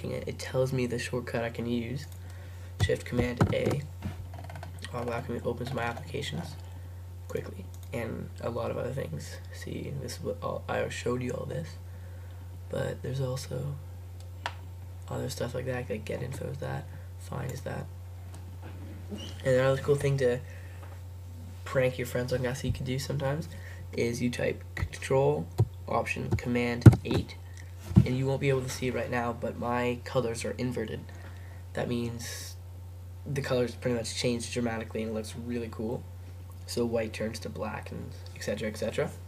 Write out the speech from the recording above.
It tells me the shortcut I can use. Shift Command A automatically opens my applications quickly, and a lot of other things. See, this is what I showed you all this, but there's also other stuff like that, like get info is that, find is that. And another cool thing to prank your friends on Gus you could do sometimes is you type Control Option Command 8, and you won't be able to see it right now, but my colors are inverted. That means the colors pretty much change dramatically and it looks really cool. So white turns to black and etc, etc.